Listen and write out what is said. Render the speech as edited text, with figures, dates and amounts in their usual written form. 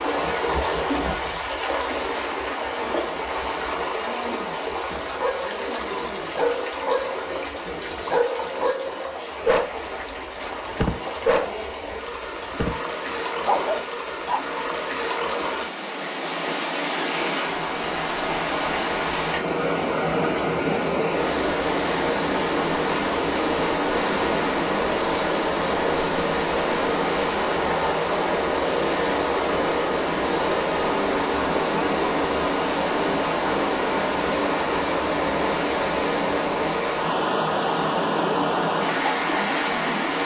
(no speech)